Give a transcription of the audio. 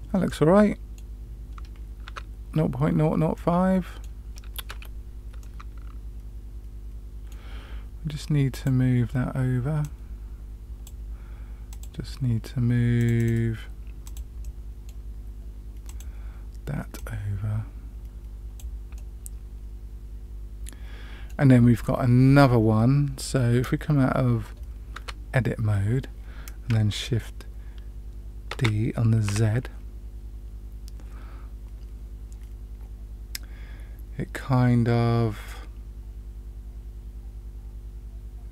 That looks alright. 0.005. We just need to move that over. Just need to move that over. And then we've got another one. So if we come out of edit mode and then shift D on the Z, it kind of